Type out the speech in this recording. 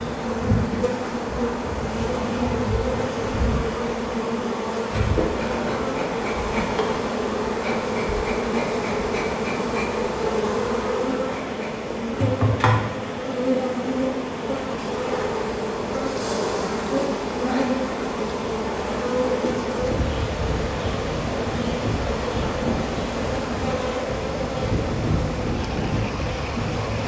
(no speech)